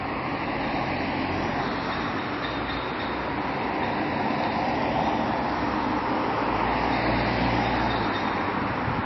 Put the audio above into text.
(no speech)